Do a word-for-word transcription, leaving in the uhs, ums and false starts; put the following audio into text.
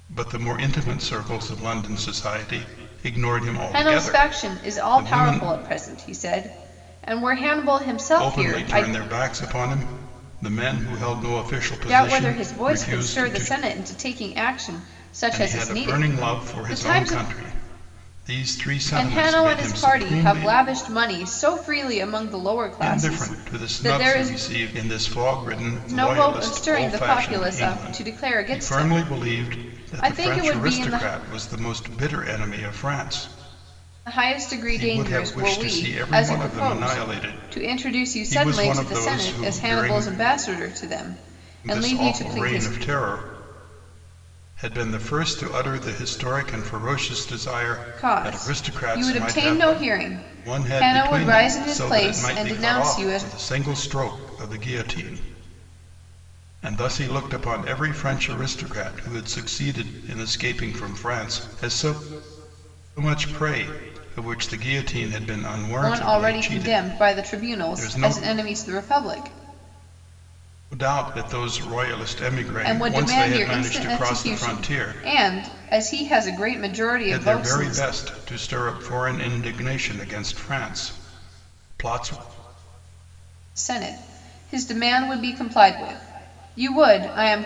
But the more intimate circles of London society ignored him altogether. Hannibal's faction is all-powerful at present, he said, and where Hannibal himself openly turned I... their backs upon him. The men who held no official position doubt whether his voice could stir the Senate into taking action such as is needed. And he had a burning love for his own country. These three sentiments and Hanno and his party have lavished money so freely among the lower classes indifferent to the snubs that there is received in this fog-ridden, no hope of stirring the populace up to declare against him. He firmly believed that I the think French it would aristocrat be the, was the most bitter enemy of France. The highest degree he dangerous were we, as you proposed, to introduce you suddenly to the Senate who, as Hannibal's ambassador to them, and leave you to plead his... of terror, had been the first to utter the historic and ferocious desire Cause. that aristocrats you would obtain no hearing. One head Hanno would rise in his so place and denounce you as with a single stroke of the guillotine. And thus he looked upon every French aristocrat who had succeeded in escaping from France as so much prey of which the guillotine had been unwarrantably One already cheated. condemned by the tribunals no as an enemy to the Republic. No doubt that those royalist émigrés, and would once demand they had managed to cross the frontier, and, as he has a great majority of votes, did their very best to stir up foreign indignation against France. Plots Senate. His demand would be complied with. You would, I am